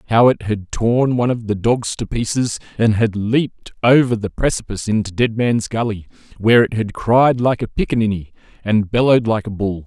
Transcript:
how it had torn one of the dogs to pieces and had leaped over the precipice into Dead Man's Gully, where it had cried like a pickaninny and bellowed like a bull.